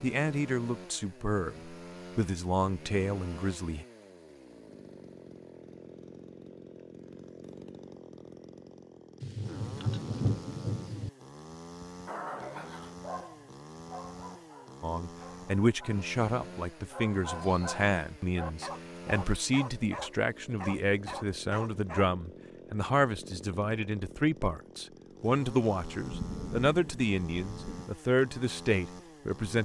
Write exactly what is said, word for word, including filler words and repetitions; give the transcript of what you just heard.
The anteater looked superb, with his long tail and grisly long, and which can shut up like the fingers of one's hand, and proceed to the extraction of the eggs to the sound of the drum, and the harvest is divided into three parts, one to the watchers, another to the Indians, a third to the state, representing